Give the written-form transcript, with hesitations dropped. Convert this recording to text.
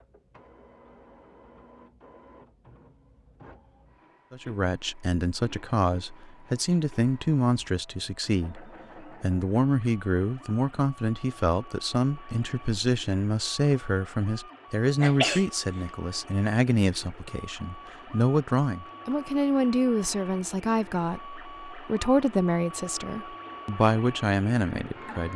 Such a wretch, and in such a cause, had seemed a thing too monstrous to succeed, and the warmer he grew, the more confident he felt that some interposition must save her from his... "There is no retreat," said Nicholas, in an agony of supplication. "No withdrawing." "And what can anyone do with servants like I've got?" retorted the married sister. "By which I am animated," cried